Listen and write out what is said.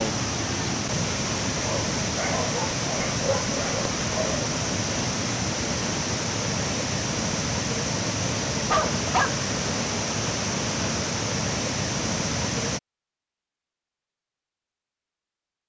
(no speech)